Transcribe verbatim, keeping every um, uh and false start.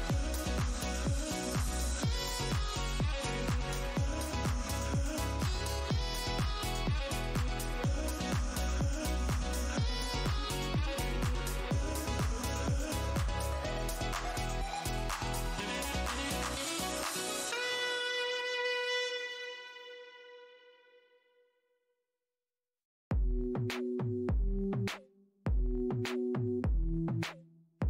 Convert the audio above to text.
(no speech)